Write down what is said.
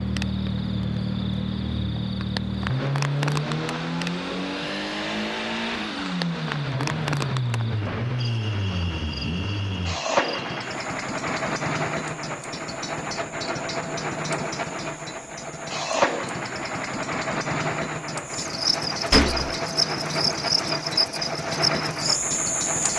(no speech)